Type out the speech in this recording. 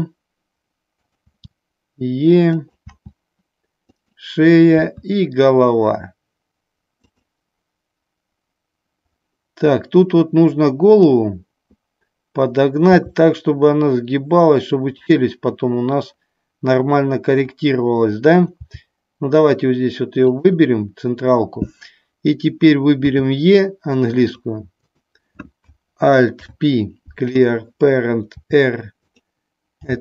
Е, шея и голова. Так, тут вот нужно голову подогнать так, чтобы она сгибалась, чтобы челюсть потом у нас нормально корректировалась, да? Ну давайте вот здесь вот ее выберем, централку. И теперь выберем Е английскую. Alt P, Clear Parent R.